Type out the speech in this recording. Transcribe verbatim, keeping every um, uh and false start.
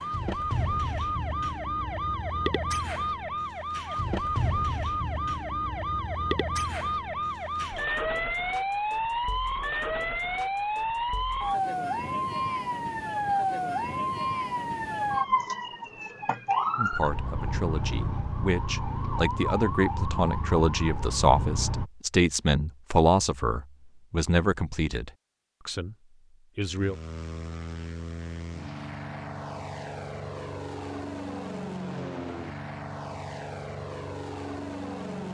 Part of a trilogy, which, like the other great Platonic trilogy of the sophist, statesman, philosopher, was never completed. Israel.